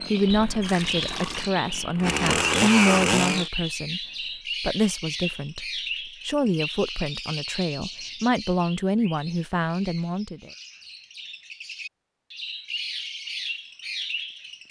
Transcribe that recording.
He would not have ventured a caress on her hands any more than on her person, but this was different. Surely a footprint on a trail might belong to anyone who found and wanted it.